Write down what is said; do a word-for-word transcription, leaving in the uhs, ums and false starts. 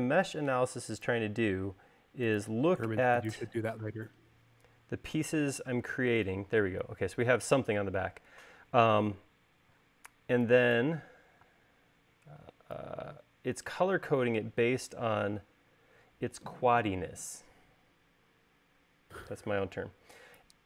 mesh analysis is trying to do is look Herman, at you should do that later. The pieces I'm creating. There we go. Okay, so we have something on the back. Um, and then uh, it's color coding it based on its quaddiness. That's my own term.